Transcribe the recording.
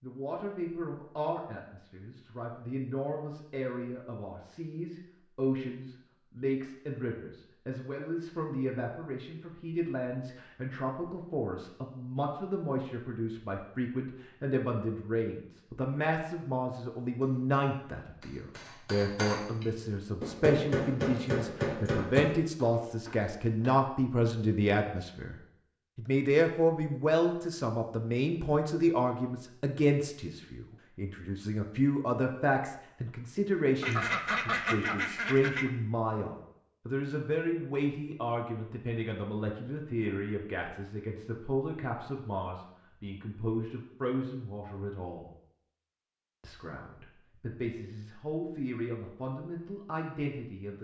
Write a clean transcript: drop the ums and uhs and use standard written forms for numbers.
The water vapor of our atmosphere is derived from the enormous area of our seas, oceans, lakes, and rivers, as well as from the evaporation from heated lands and tropical forests of much of the moisture produced by frequent and abundant rains. But the mass of Mars is only 1/9 that of the Earth. Therefore, unless there are some special conditions that prevent its loss, this gas cannot be present in the atmosphere. It may therefore be well to sum up the main points of the arguments against his view, introducing a few other facts and considerations which greatly strengthen my argument. There is a very weighty argument depending on the molecular theory of gases against the polar caps of Mars being composed of frozen water at all. This ground, but bases his whole theory on the fundamental identity of the